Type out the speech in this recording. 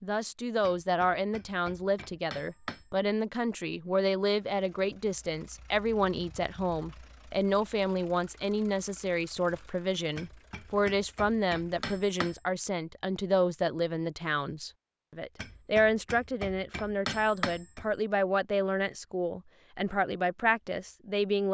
Thus do those that are in the towns live together. But in the country, where they live at a great distance, everyone eats at home, and no family wants any necessary sort of provision, for it is from them that provisions are sent unto those that live in the towns. They are instructed in it from their childhood, partly by what they learn at school, and partly by practice, they being